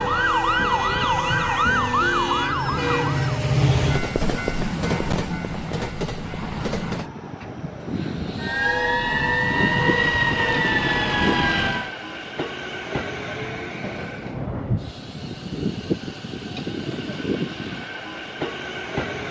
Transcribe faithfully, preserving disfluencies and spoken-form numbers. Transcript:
(no speech)